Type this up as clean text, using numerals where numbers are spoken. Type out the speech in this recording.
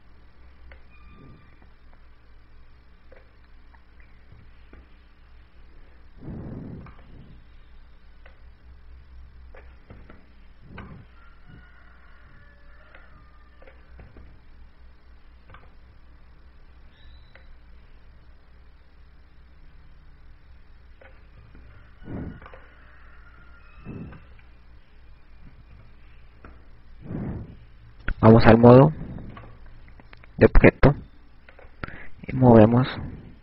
Vamos al modo de objeto y movemos